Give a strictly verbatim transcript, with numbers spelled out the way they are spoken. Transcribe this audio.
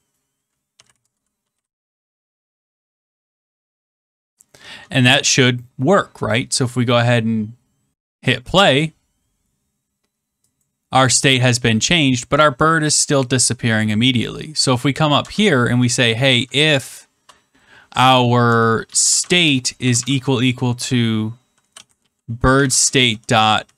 And that should work, right? So if we go ahead and hit play, our state has been changed, but our bird is still disappearing immediately. So if we come up here and we say, hey, if our state is equal equal to bird state dot